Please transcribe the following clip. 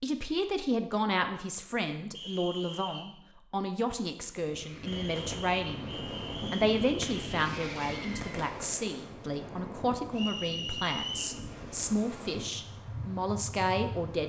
It appeared that he had gone out with his friend, Lord Louvain, on a yachting excursion in the Mediterranean, and they eventually found their way into the Black Sea on aquatic or marine plants, small fish, molluscae or dead